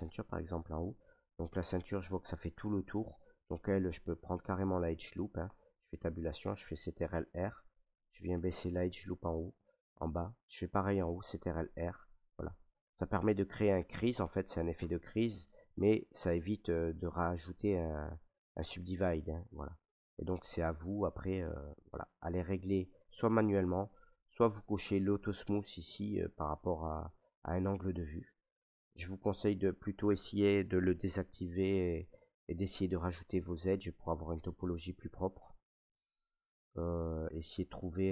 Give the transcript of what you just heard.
ceinture par exemple en haut. Donc la ceinture, je vois que ça fait tout le tour. Donc elle, je peux prendre carrément la edge loop. Hein. Je fais tabulation, je fais CTRL R. Je viens baisser la edge loop en haut, en bas. Je fais pareil en haut, CTRL R. Voilà. Ça permet de créer un crease. En fait, c'est un effet de crease, mais ça évite de rajouter un subdivide. Hein. Voilà. Et donc c'est à vous après, voilà, à les régler soit manuellement, soit vous cochez l'auto-smooth ici par rapport à un angle de vue. Je vous conseille de plutôt essayer de le désactiver et d'essayer de rajouter vos edges pour avoir une topologie plus propre. Essayez de trouver